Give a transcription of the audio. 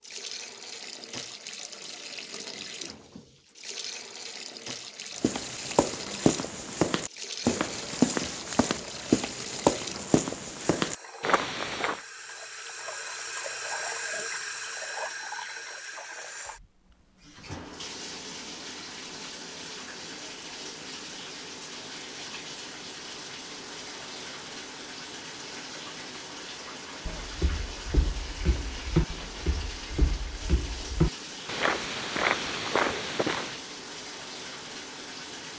(no speech)